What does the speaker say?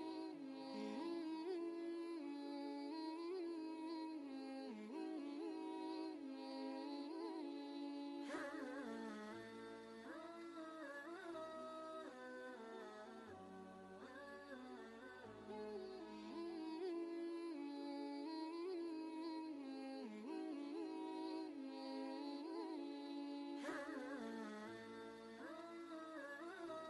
(no speech)